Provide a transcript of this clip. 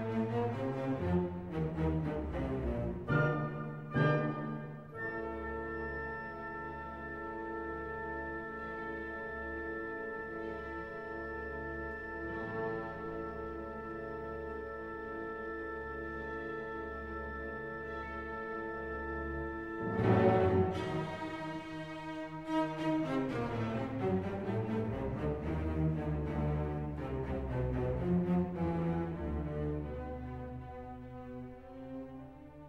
(no speech)